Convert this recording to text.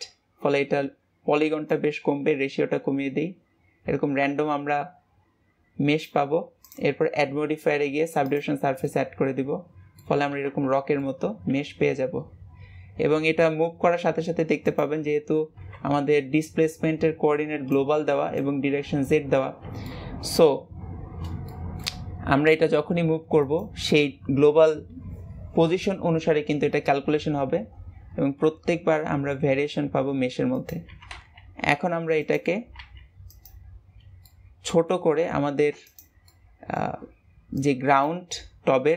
ফলে এটা পলিগনটা বেশ কমবে, রেশিওটা কমিয়ে দিই। এরকম র্যান্ডম আমরা মেশ পাবো। এরপর অ্যাড মডিফায়ারে গিয়ে সাবডিভিশন সারফেস অ্যাড করে দিব, ফলে আমরা এরকম রকের মতো মেশ পেয়ে যাব। এবং এটা মুভ করার সাথে সাথে দেখতে পাবেন যেহেতু আমাদের ডিসপ্লেসমেন্টের কোঅর্ডিনেট গ্লোবাল দেওয়া এবং ডিরেকশন জেড দেওয়া, সো আমরা এটা যখনই মুভ করব সেই গ্লোবাল পজিশন অনুসারে কিন্তু এটা ক্যালকুলেশন হবে এবং প্রত্যেকবার আমরা ভ্যারিয়েশন পাবো মেশের মধ্যে। এখন আমরা এটাকে ছোট করে আমাদের যে গ্রাউন্ড টবের